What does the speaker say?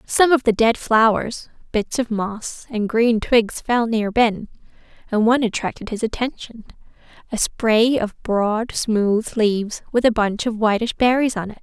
Some of the dead flowers, bits of moss, and green twigs fell near Ben, and one attracted his attention. A spray of broad, smooth leaves with a bunch of whitish berries on it.